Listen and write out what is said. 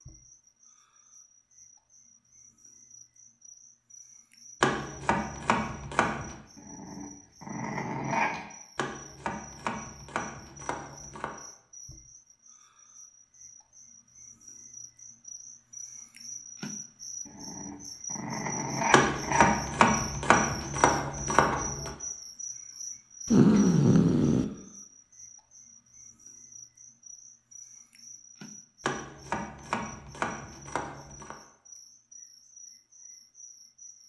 (no speech)